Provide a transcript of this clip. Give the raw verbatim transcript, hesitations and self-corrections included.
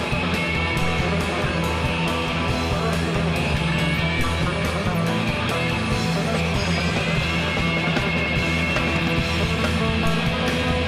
(no speech)